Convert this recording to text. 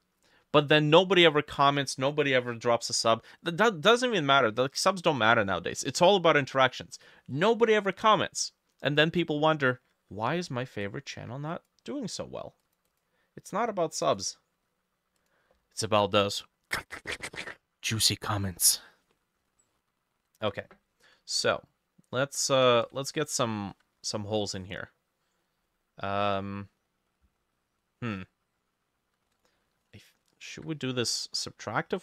But then nobody ever comments, nobody ever drops a sub. That doesn't even matter. The subs don't matter nowadays. It's all about interactions. Nobody ever comments. And then people wonder, why is my favorite channel not doing so well? It's not about subs. It's about those juicy comments. Okay. So, let's get some holes in here. Should we do this subtractive